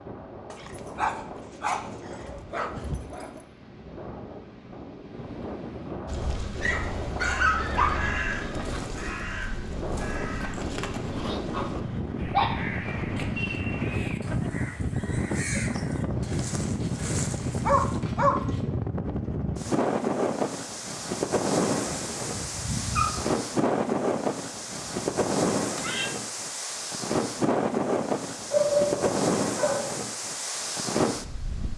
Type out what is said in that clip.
(no speech)